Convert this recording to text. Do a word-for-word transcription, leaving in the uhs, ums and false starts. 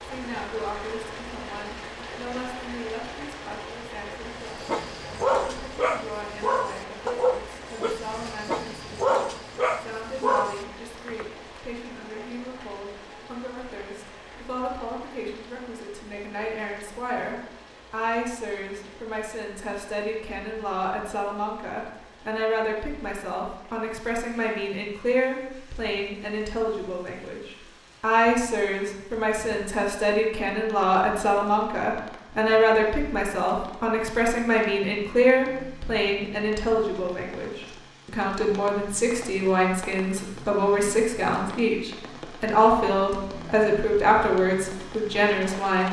Now who offers to become one, no less than the illustrious popular fancy of broad and away of the solemn masters sound and body, discreet, patient under heat or cold, hunger or thirst, with all the qualifications requisite to make a knight-errant squire. I, sirs, for my sins have studied canon law at Salamanca, and I rather pique myself on expressing my mean in clear, plain, and intelligible language. I, sirs, for my sins have studied canon law at Salamanca, and I rather pique myself on expressing my mean in clear, plain, and intelligible language. Counted more than sixty wineskins of over six gallons each, and all filled, as it proved afterwards, with generous wine.